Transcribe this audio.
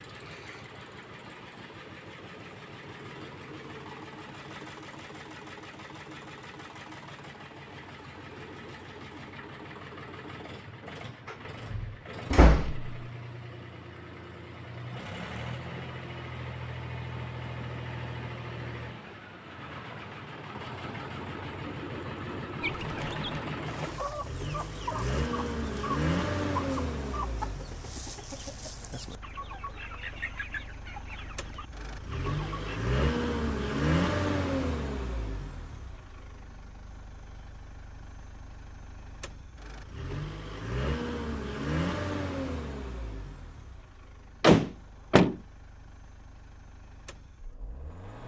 (no speech)